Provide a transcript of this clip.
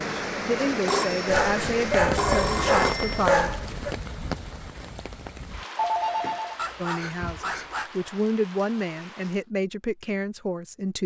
The English say that as they advanced, several shots were fired, burning houses, which wounded one man and hit Major Pitcairn's horse in 2